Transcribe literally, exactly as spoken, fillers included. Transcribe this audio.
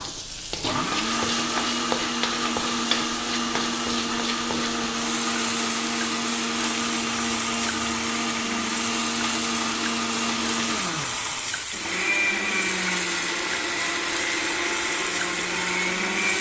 (no speech)